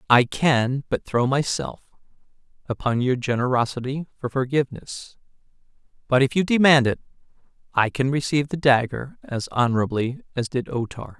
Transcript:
I can but throw myself upon your generosity for forgiveness. But if you demand it, I can receive the dagger as honorably as did Otar.